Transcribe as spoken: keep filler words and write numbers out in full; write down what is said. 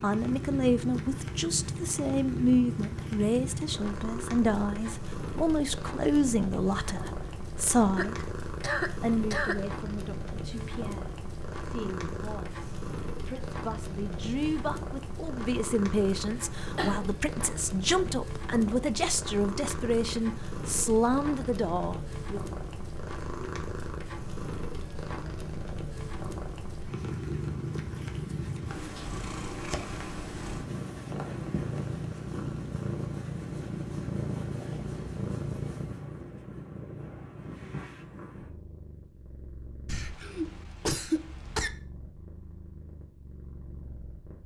Anna Nikolaevna, with just the same movement, raised her shoulders and eyes, almost closing the latter, sighed, and moved away from the doctor to Pierre, feeling the voice. Prince Vasily drew back with obvious impatience, while the princess jumped up and, with a gesture of desperation, slammed the door.